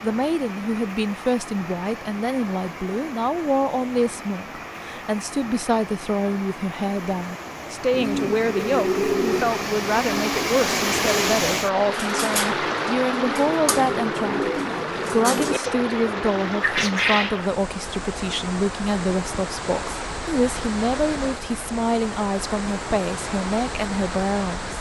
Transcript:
The maiden, who had been first in white and then in light blue, now wore only a smock, and stood beside the throne with her hair down. Staying to wear the yoke, he felt would rather make it worse instead of better for all concerned. During the whole of that entr'acte, Kaladin stood with Dolohov in front of the orchestra petition, looking at the Rostov's box. In this he never removed his smiling eyes from her face, her neck and her bare arms.